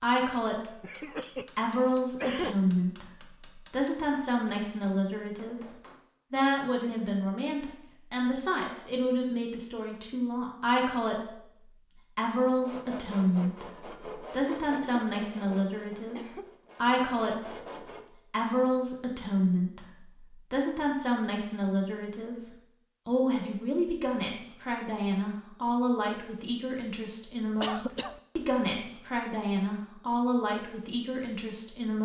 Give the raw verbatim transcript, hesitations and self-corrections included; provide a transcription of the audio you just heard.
I call it Averil's Atonement. Doesn't that sound nice and alliterative? That wouldn't have been romantic. And besides, it would have made the story too long. I call it Averil's Atonement. Doesn't that sound nice and alliterative? I call it Averil's Atonement. Doesn't that sound nice and alliterative? Oh, have you really begun it? Cried Diana, all alight with eager interest in a moment. Begun it, cried Diana, all alight with eager interest in a moment.